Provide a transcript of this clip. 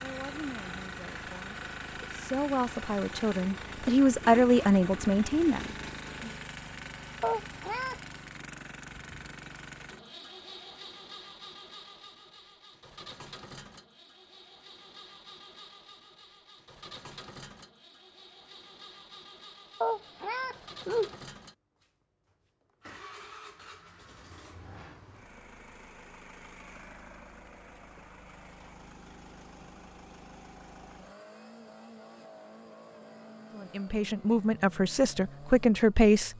There was a man who was very poor, but so well supplied with children that he was utterly unable to maintain them. An impatient movement of her sister quickened her pace,